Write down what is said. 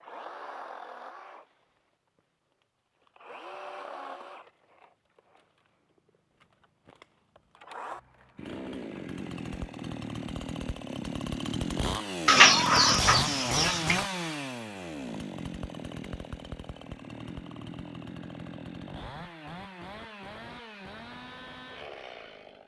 (no speech)